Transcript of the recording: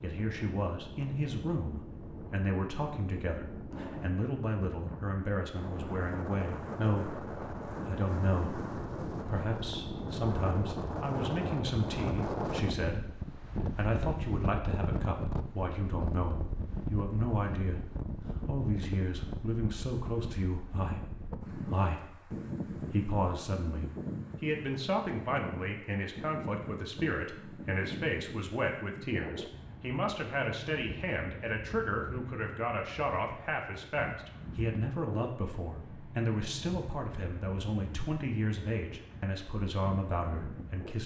Yet here she was in his room, and they were talking together, and little by little her embarrassment was wearing away. "No, I don't know. Perhaps, sometimes, I was making some tea," she said, "and I thought you would like to have a cup. Why, you don't know. You have no idea. All these years, living so close to you, I..." He paused suddenly. He had been sobbing violently in his conflict with the spirit, and his face was wet with tears. He must have had a steady hand and a trigger who could have got a shot off half as fast. He had never loved before, and there was still a part of him that was only 20 years of age. Annis put his arm about her and kissed